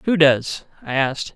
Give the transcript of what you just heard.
"Who does?" I asked.